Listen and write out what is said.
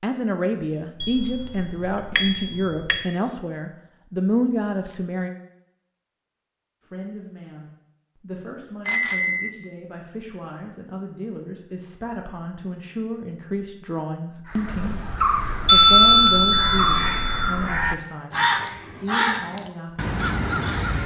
As in Arabia, Egypt, and throughout ancient Europe and elsewhere, the moon god of Sumerian friend of man. The first money taken each day by fishwives and other dealers is spat upon to ensure increased drawings. Perform those duties and exercises, even all the operations.